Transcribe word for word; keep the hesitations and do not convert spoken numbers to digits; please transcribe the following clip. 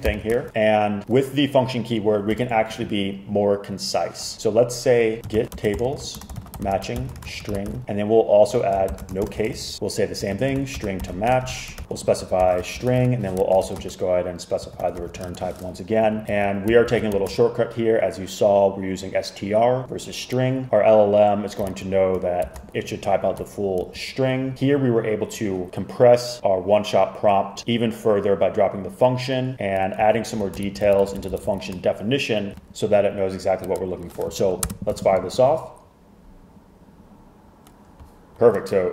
thing here. And with the function keyword, we can actually be more concise. So let's say get tables matching string, and then we'll also add no case. We'll say the same thing, string to match. We'll specify string, and then we'll also just go ahead and specify the return type once again. And we are taking a little shortcut here. As you saw, we're using str versus string. Our L L M is going to know that it should type out the full string. Here we were able to compress our one-shot prompt even further by dropping the function and adding some more details into the function definition so that it knows exactly what we're looking for. So let's fire this off. Perfect. So